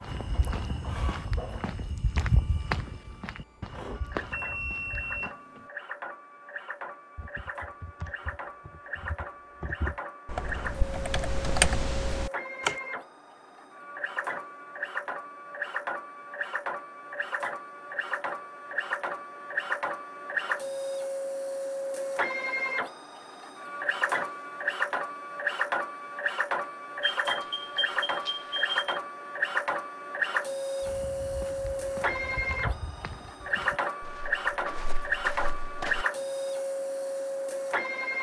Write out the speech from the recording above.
(no speech)